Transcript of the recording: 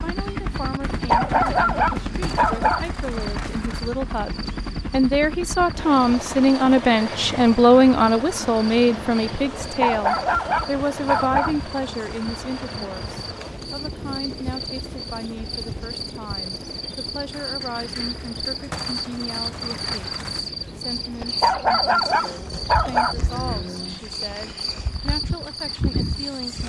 Finally, the farmer came to the end of the street where the piper lived in his little hut. And there he saw Tom sitting on a bench and blowing on a whistle made from a pig's tail. There was a reviving pleasure in this intercourse, of a kind now tasted by me for the first time, the pleasure arising from perfect congeniality of tastes, sentiments, and principles. Plain resolves, she said. Natural affection and feelings